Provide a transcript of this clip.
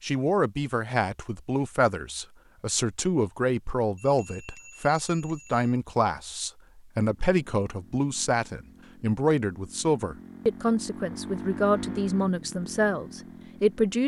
She wore a beaver hat with blue feathers, a surtout of gray pearl velvet fastened with diamond clasps, and a petticoat of blue satin embroidered with silver. In consequence with regard to these monarchs themselves, it produced